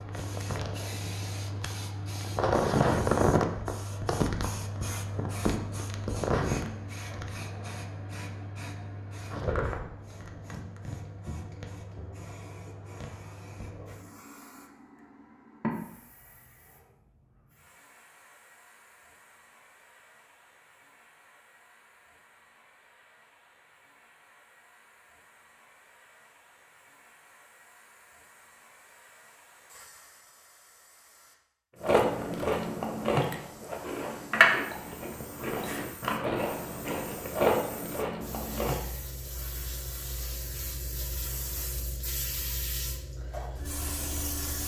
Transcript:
(no speech)